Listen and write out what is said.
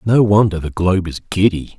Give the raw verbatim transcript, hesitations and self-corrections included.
No wonder the globe is giddy.